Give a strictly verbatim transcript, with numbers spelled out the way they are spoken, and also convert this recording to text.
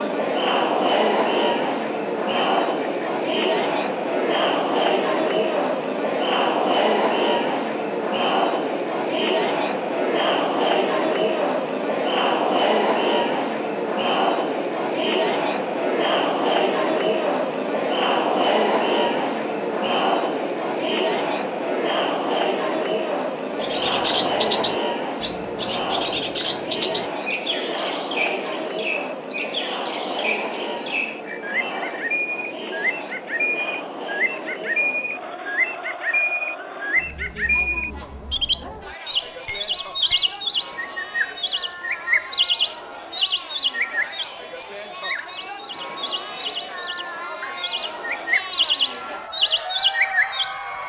(no speech)